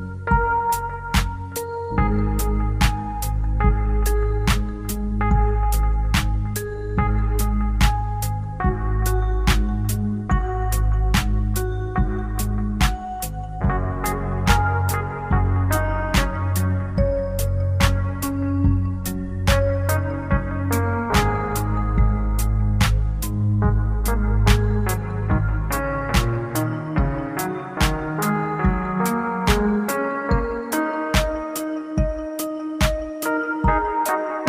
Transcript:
(no speech)